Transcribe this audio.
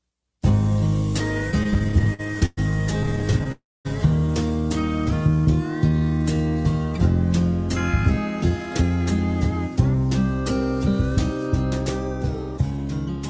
(no speech)